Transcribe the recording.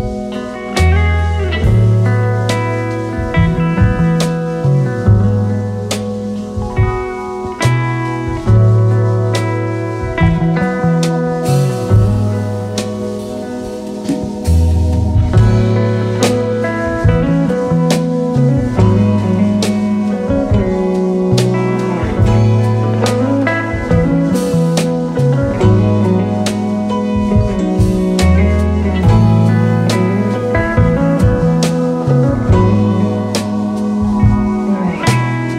(no speech)